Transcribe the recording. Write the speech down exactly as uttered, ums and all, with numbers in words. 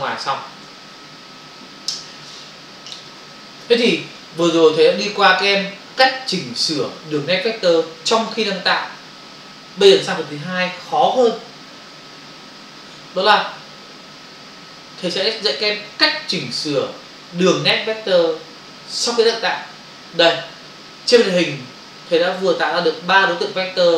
ngoài xong. Thế thì vừa rồi thầy đã đi qua các em cách chỉnh sửa đường nét vector trong khi đang tạo. Bây giờ sang phần thứ hai khó hơn. Đó là thầy sẽ dạy các em cách chỉnh sửa đường nét vector sau khi đang tạo. Đây, trên màn hình thầy đã vừa tạo ra được ba đối tượng vector